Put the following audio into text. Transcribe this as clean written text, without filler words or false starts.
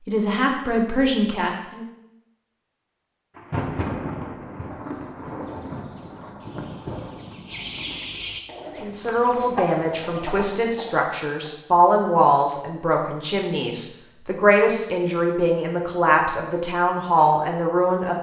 It is a half bred Persian cat, and considerable damage from twisted structures, fallen walls, and broken chimneys, the greatest injury being in the collapse of the town hall and the ruin of